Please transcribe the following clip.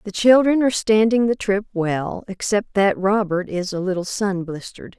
The children are standing the trip well, except that Robert is a little sun-blistered.